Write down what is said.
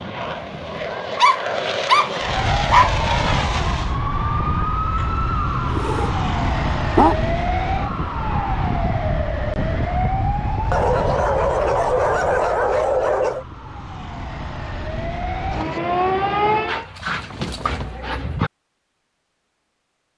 (no speech)